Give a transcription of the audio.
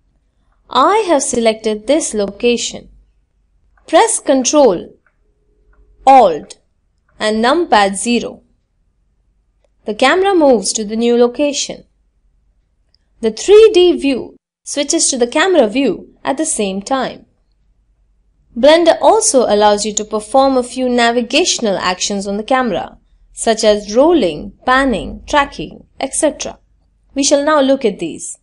I have selected this location. Press Ctrl, Alt and numpad 0. The camera moves to the new location. The 3D view switches to the camera view at the same time. Blender also allows you to perform a few navigational actions on the camera, such as rolling, panning, tracking, etc. We shall now look at these.